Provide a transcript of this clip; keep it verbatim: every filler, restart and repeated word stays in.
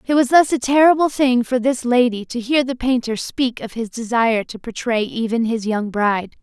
It was thus a terrible thing for this lady to hear the painter speak of his desire to portray even his young bride.